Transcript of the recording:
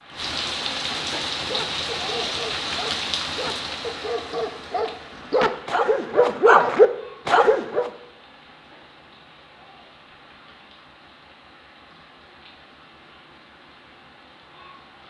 (no speech)